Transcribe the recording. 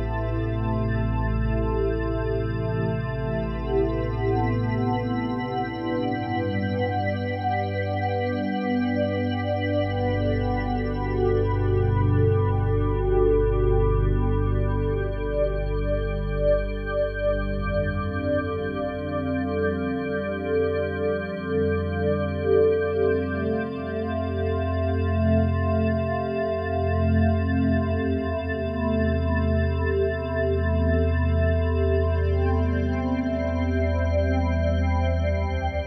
(no speech)